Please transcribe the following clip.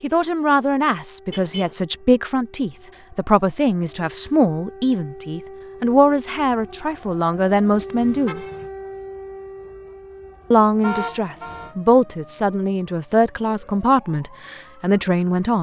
He thought him rather an ass because he had such big front teeth. The proper thing is to have small, even teeth, and wore his hair a trifle longer than most men do. Long in distress, bolted suddenly into a third-class compartment, and the train went on.